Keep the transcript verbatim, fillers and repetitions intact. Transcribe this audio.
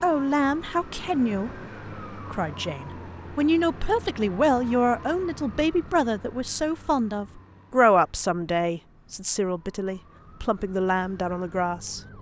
"Oh, Lamb, how can you?" cried Jane, "when you know perfectly well you're our own little baby brother that we're so fond of." "Grow up some day," said Cyril bitterly, plumping the lamb down on the grass.